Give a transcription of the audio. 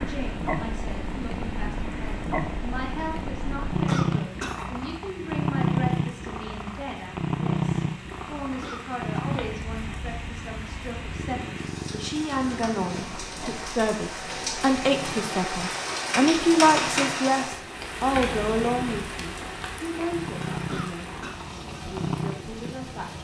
Jane, I said, looking past her head, my health is not very good, and you can bring my breakfast to me in bed after this. Poor Mr. Carter always wanted breakfast on the stroke of 7. Chian Galon took service and ate his supper, and if you like, says yes, I'll go along with you. He knows what that is.